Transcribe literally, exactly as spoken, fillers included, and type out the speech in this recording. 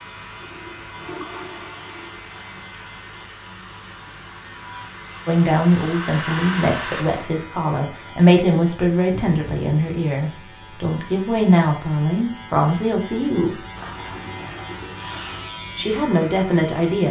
Going down the old gentleman's neck that wet his collar, and made him whisper very tenderly in her ear, "Don't give way now, darling. Bromsey'll see you." She had no definite idea